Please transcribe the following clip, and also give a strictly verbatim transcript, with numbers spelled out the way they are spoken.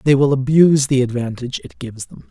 they will abuse the advantage it gives them.